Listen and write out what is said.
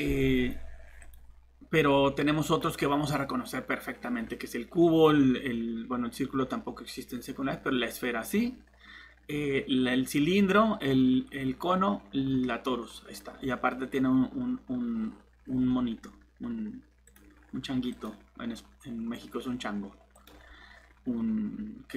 pero tenemos otros que vamos a reconocer perfectamente, que es el cubo, bueno, el círculo tampoco existe en Second Life, pero la esfera sí, el cilindro, el cono, la torus, ahí está. Y aparte tiene un monito, un changuito, en México es un chango,